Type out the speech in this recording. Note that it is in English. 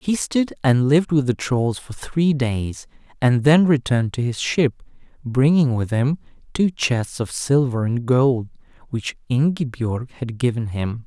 He stood and lived with the trolls for 3 days, and then returned to his ship, bringing with him 2 chests of silver and gold, which Ingiborg had given him.